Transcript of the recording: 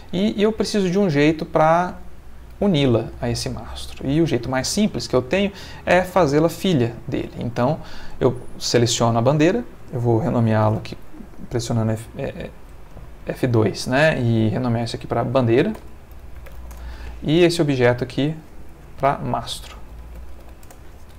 E eu preciso de um jeito para uni-la a esse mastro. E o jeito mais simples que eu tenho é fazê-la filha dele. Então, eu seleciono a bandeira, eu vou renomeá-la aqui, pressionando F2, né? E renomear isso aqui para bandeira. E esse objeto aqui para mastro.